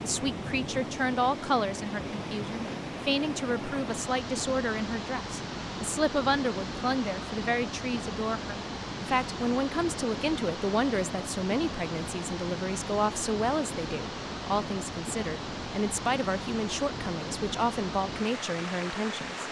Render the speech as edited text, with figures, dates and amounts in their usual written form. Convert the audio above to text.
The sweet creature turned all colors in her confusion, feigning to reprove a slight disorder in her dress. A slip of underwood clung there, for the very trees adore her. In fact, when one comes to look into it, the wonder is that so many pregnancies and deliveries go off so well as they do, all things considered, and in spite of our human shortcomings, which often balk nature in her intentions.